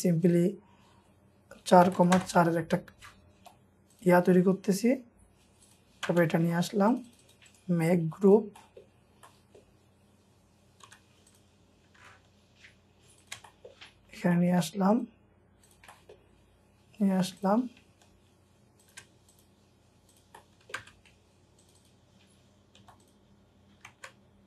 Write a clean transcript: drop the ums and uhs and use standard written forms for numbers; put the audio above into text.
Simply 4,4 একটা ইয়া তৈরি করতেছি। তারপর এটা নিয়ে আসলাম মেক গ্রুপ, এখানে নিয়ে আসলাম